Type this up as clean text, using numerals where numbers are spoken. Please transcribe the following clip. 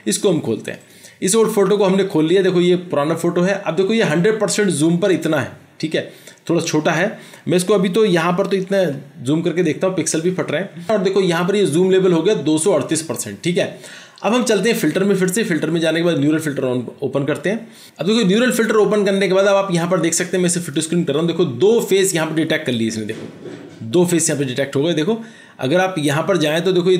इसको हम खोलते हैं। इस ओल्ड फोटो को हमने खोल लिया। देखो ये पुराना फोटो है। अब देखो ये 100% जूम पर इतना है, ठीक है, थोड़ा छोटा है। मैं इसको अभी तो यहाँ पर तो इतना जूम करके देखता हूँ, पिक्सल भी फट रहे हैं। और देखो यहाँ पर ये जूम लेवल हो गया 238%, ठीक है। अब हम चलते हैं फिल्टर में। फिर से फिल्टर में जाने के बाद न्यूरल फिल्टर ओपन करते हैं। अब देखो न्यूरल फिल्टर ओपन करने के बाद अब आप यहाँ पर देख सकते हैं, मैं इसे फिट स्क्रीन कर रहा हूँ। देखो 2 फेस यहाँ पर डिटेक्ट कर लिए इसने। देखो 2 फेस यहाँ पर डिटेक्ट हो गए। देखो अगर आप यहाँ पर जाएँ तो देखो ये